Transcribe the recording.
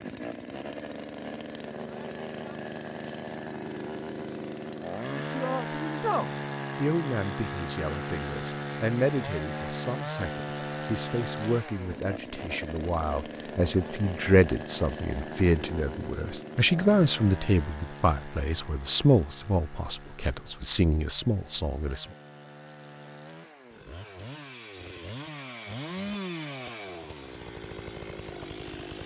The old man bit his yellow fingers and meditated for some seconds, his face working with agitation the while, as if he dreaded something and feared to know the worst. As she glanced from the table to the fireplace, where the smallest of all possible kettles was singing a small song at a small...